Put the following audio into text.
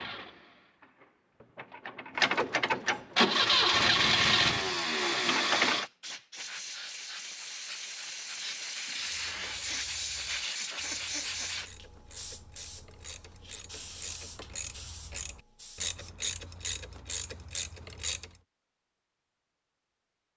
(no speech)